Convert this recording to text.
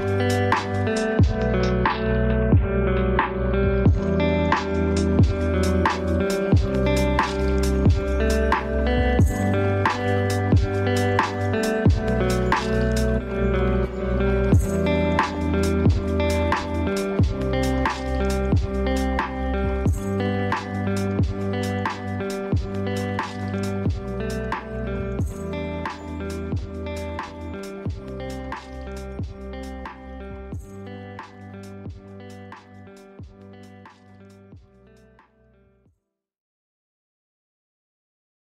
(no speech)